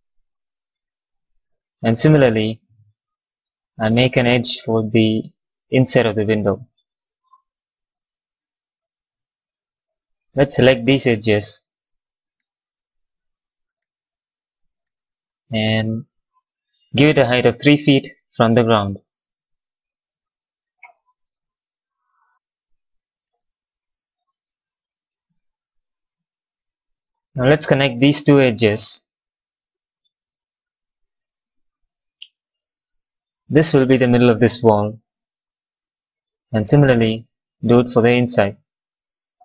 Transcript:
And similarly, I make an edge for the inside of the window. Let's select these edges and give it a height of 3 feet from the ground. Now let's connect these two edges. This will be the middle of this wall, and similarly do it for the inside.